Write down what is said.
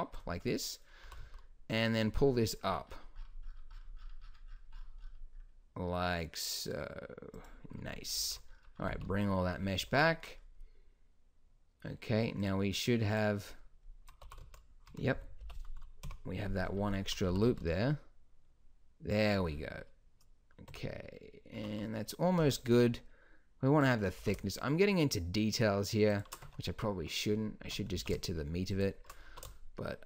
up like this, and then pull this up like so. Nice. All right, bring all that mesh back. Okay, now we should have, yep, we have that one extra loop there. There we go. Okay, and that's almost good. We want to have the thickness. I'm getting into details here, which I probably shouldn't. I should just get to the meat of it. But